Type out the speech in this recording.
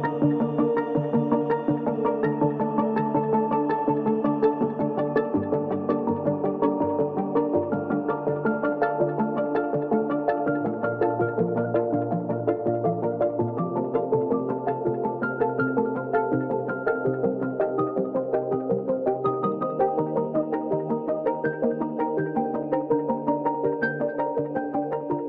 (no speech)